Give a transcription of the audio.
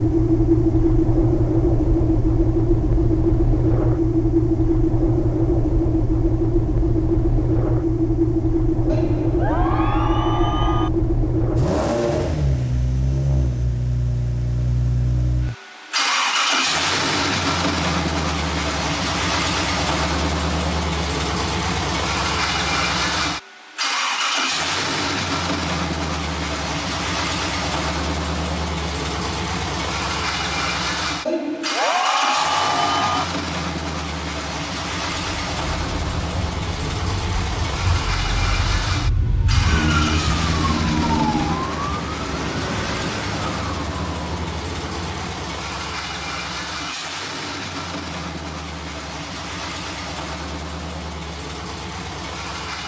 (no speech)